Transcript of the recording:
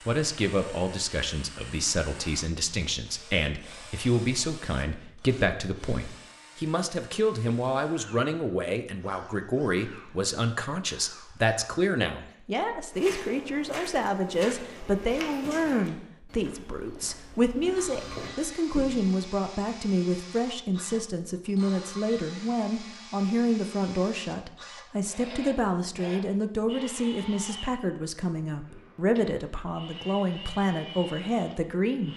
Let us give up all discussions of these subtleties and distinctions, and, if you will be so kind, get back to the point. He must have killed him while I was running away and while Grigori was unconscious. That's clear now. Yes, these creatures are savages, but they will learn. These brutes. With music. This conclusion was brought back to me with fresh insistence a few minutes later when, on hearing the front door shut, I stepped to the balustrade and looked over to see if Mrs. Packard was coming up. Riveted upon the glowing planet overhead, the green